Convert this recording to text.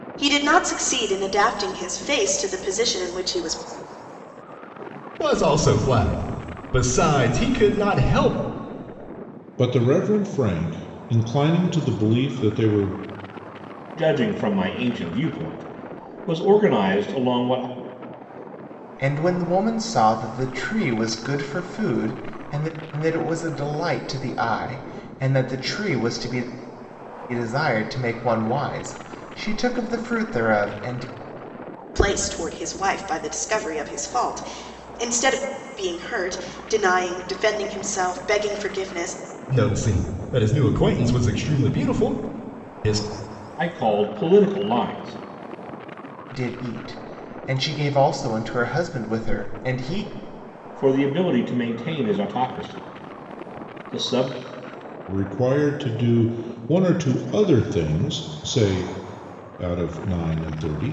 He did not succeed in adapting his face to the position in which he was also flat. Besides, he could not help. But the Reverend Frank, inclining to the belief that they were, judging from my ancient viewpoint, was organized along what... And when the woman saw that the tree was good for food, and that it was a delight to the eye, and that the tree was to be desired to make one wise, she took of the fruit thereof, and placed toward his wife by the discovery of his fault, instead of being hurt, denying, defending himself, begging forgiveness. Noticing that his new acquaintance was extremely beautiful, I called political lines. Did eat, and she gave also unto her husband with her, and he, for the ability to maintain his autocracy, the sub required to do 1 or 2 other things, say, out of 9 and 30.